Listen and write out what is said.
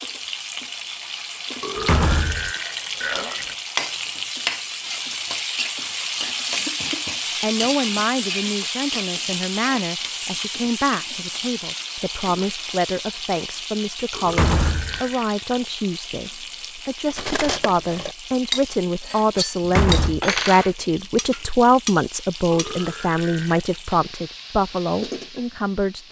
And no one minded the new gentleness in her manner as she came back to the table. The promised letter of thanks from Mr. Collins arrived on Tuesday, addressed to their father, and written with all the solemnity of gratitude which a 12 months' abode in the family might have prompted. Buffalo encumbered